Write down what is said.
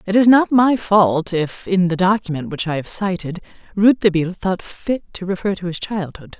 It is not my fault if, in the document which I have cited, Rouletabille thought fit to refer to his childhood.